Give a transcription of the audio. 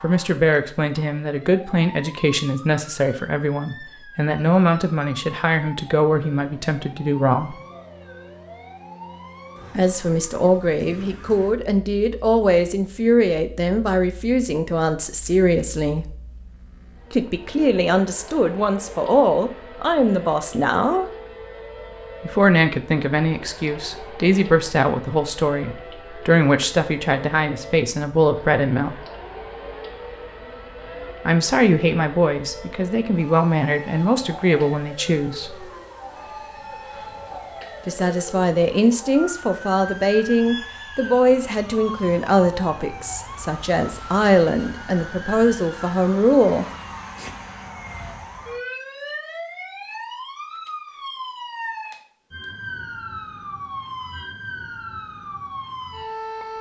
For Mr. Bear explained to him that a good plain education is necessary for everyone, and that no amount of money should hire him to go where he might be tempted to do wrong. As for Mr. Orgreave, he could and did always infuriate them by refusing to answer seriously. "It be clearly understood once for all, I am the boss now." Before Nan could think of any excuse, Daisy burst out with the whole story, during which Stuffy tried to hide his face in a bowl of bread and milk. "I'm sorry you hate my boys, because they can be well-mannered and most agreeable when they choose." To satisfy their instincts for father baiting, the boys had to include other topics, such as Ireland and the proposal for Home Rule.